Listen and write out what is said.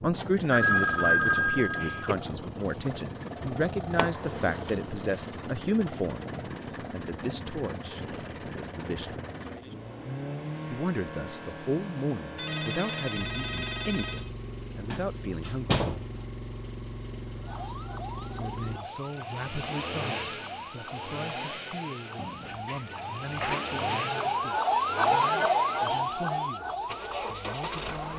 On scrutinizing this light, which appeared to his conscience with more attention, he recognized the fact that it possessed a human form, and that this torch was the bishop. He wandered thus the whole morning, without having eaten anything, and without feeling hungry. So being so rapidly covered that the price of fuel and lumber in many parts of the United States has risen within 20 years, multiplied